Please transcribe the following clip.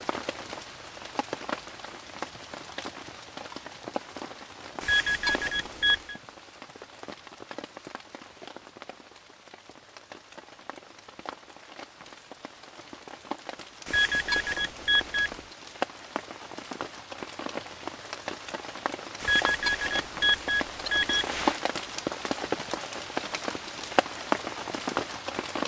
(no speech)